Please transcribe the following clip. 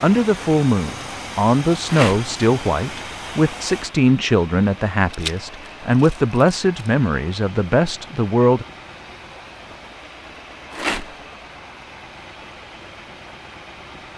Under the full moon, on the snow still white, with 16 children at the happiest, and with the blessed memories of the best the world